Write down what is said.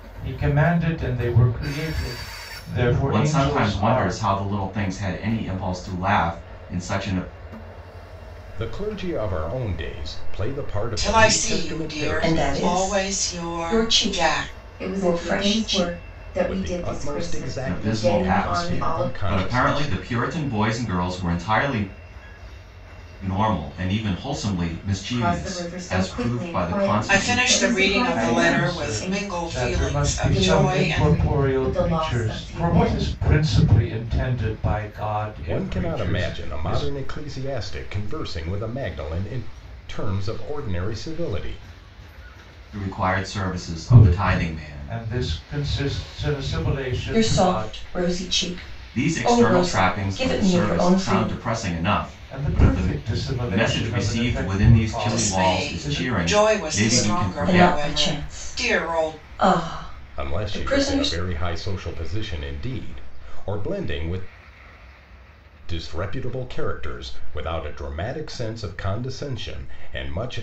He commanded and they were created. Therefore, one sometimes wonders how the little things had any impulse to laugh in such an... The clergy of our own days play the part of Till I see you, dear, and that is always your chief. Jack. It was a French work that we did this Christmas. An abysmal atmosphere. But apparently the Puritan boys and girls were entirely normal and even wholesomely mischievous, as proved by the constant... I finished the reading of the letter with mingled feelings of joy and... corporeal creatures, for what is principally intended by God in One cannot imagine a modern ecclesiastic conversing with a Magdalene in terms of ordinary civility. The required services of the tithing man. And this consists in assimilation Your soft, rosy cheek. These external trappings of the service sound depressing enough. The message received within these chilly walls is cheering. Joy was the stronger, however. Dear old... Unless she is in a very high social position indeed, or blending with disreputable characters without a dramatic sense of condescension and much